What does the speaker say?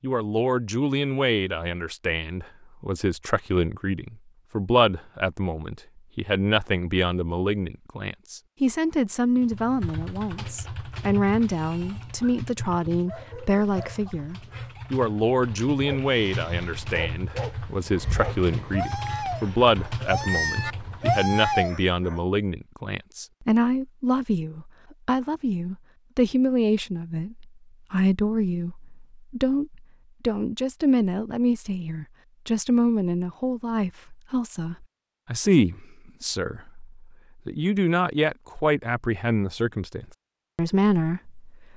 "You are Lord Julian Wade, I understand," was his truculent greeting. For Blood, at the moment, he had nothing beyond a malignant glance. He scented some new development at once, and ran down to meet the trotting, bear-like figure. "You are Lord Julian Wade, I understand," was his truculent greeting. For Blood, at the moment, he had nothing beyond a malignant glance. "And I love you. I love you. The humiliation of it. I adore you. Don't, just a minute, let me stay here. Just a moment in a whole life, Elsa." "I see, sir, that you do not yet quite apprehend the circumstance." His manner,